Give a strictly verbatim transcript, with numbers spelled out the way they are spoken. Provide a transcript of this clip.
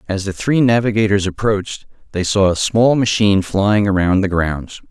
As the three navigators approached, they saw a small machine flying around the grounds.